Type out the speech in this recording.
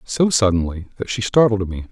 so suddenly that she startled me.